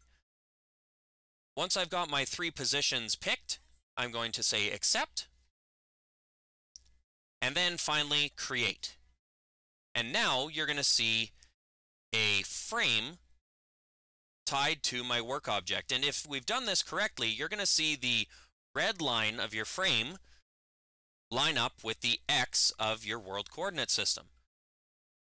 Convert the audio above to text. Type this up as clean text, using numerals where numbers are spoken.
Once I've got my 3 positions picked, I'm going to say accept, and then finally create. And now you're going to see a frame tied to my work object. And if we've done this correctly, you're going to see the red line of your frame line up with the X of your world coordinate system.